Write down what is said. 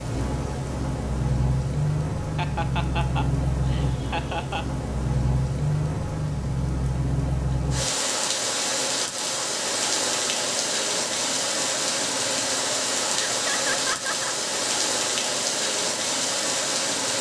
(no speech)